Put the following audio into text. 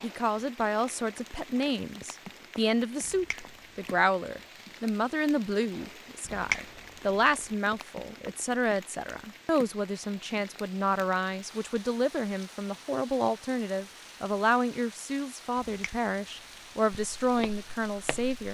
He calls it by all sorts of pet names. The end of the soup, the growler, the mother in the blue, the sky, the last mouthful, etc., etc. Who knows whether some chance would not arise which would deliver him from the horrible alternative of allowing Ursule's father to perish, or of destroying the Colonel's savior.